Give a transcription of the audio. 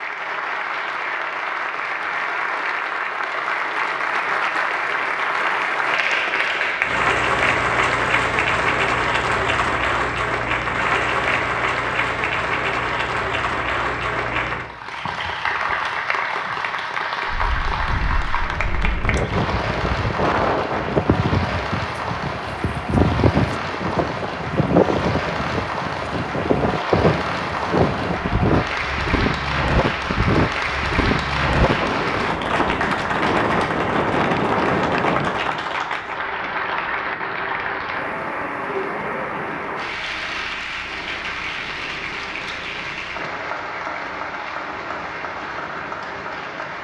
(no speech)